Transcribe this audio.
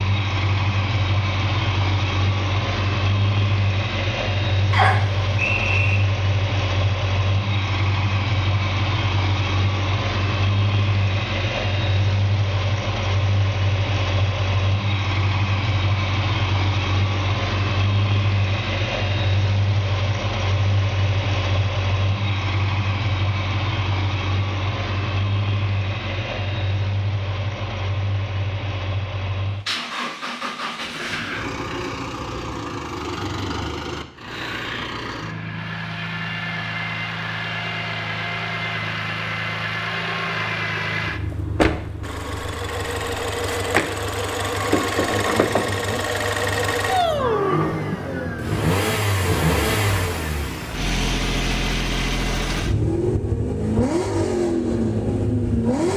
(no speech)